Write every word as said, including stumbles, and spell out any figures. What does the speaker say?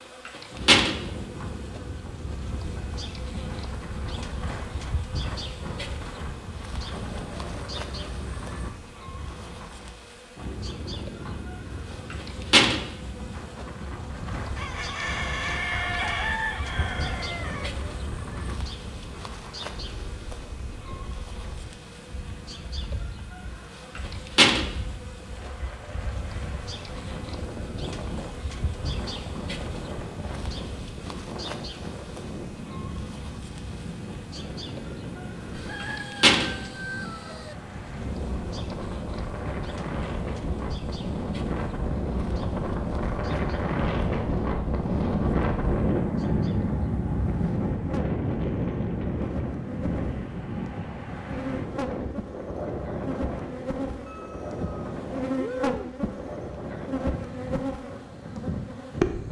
(no speech)